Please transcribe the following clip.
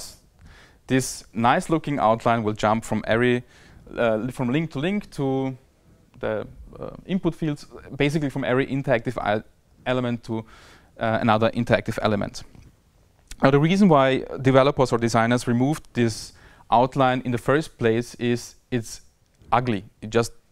This nice looking outline will jump from from link to link to the input fields, basically from every interactive element to another interactive element. Now, the reason why developers or designers removed this outline in the first place is it's ugly. It just